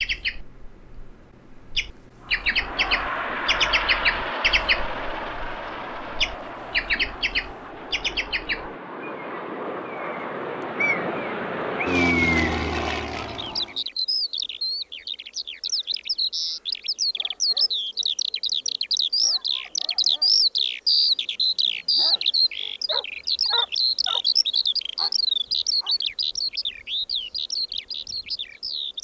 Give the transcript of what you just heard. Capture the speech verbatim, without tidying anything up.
(no speech)